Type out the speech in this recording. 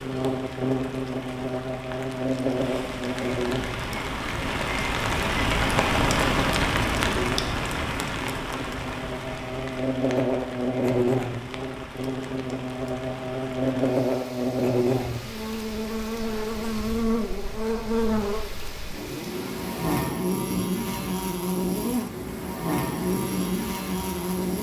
(no speech)